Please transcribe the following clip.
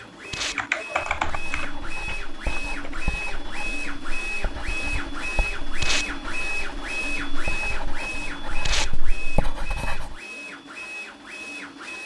(no speech)